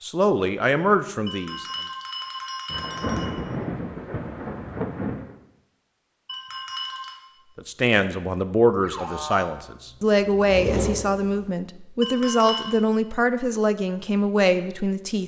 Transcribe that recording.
Slowly, I emerged from these. That stands upon the borders of the silences. Leg away as he saw the movement, with the result that only part of his legging came away between the teeth